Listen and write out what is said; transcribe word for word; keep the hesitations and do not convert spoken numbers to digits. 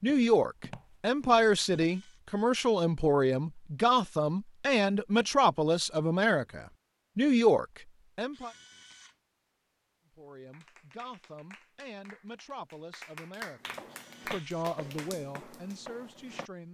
New York, Empire City, Commercial Emporium, Gotham, and Metropolis of America. New York, Empire Emporium, Gotham, and Metropolis of America. The jaw of the whale and serves to strain